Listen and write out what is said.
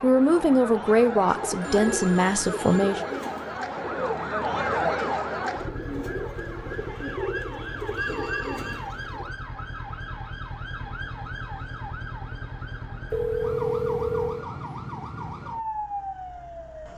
We were moving over gray rocks of dense and massive formation.